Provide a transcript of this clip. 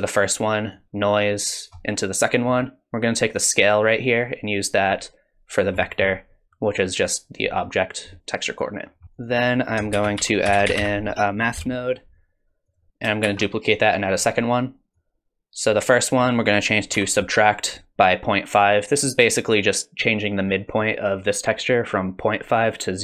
the first one, noise into the second one. We're going to take the scale right here and use that for the vector, which is just the object texture coordinate. Then I'm going to add in a math node, and I'm going to duplicate that and add a second one. So the first one we're going to change to subtract by 0.5. This is basically just changing the midpoint of this texture from 0.5 to